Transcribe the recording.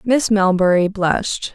Miss Melbury blushed.